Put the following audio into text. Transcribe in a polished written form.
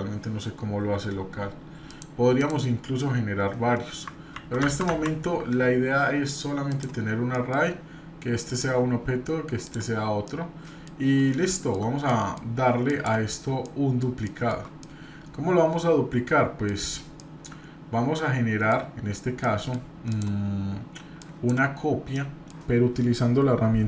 Realmente no sé cómo lo hace local. Podríamos incluso generar varios, pero en este momento la idea es solamente tener un array, que este sea un objeto, que este sea otro, y listo. Vamos a darle a esto un duplicado. ¿Cómo lo vamos a duplicar? Pues vamos a generar en este caso una copia, pero utilizando la herramienta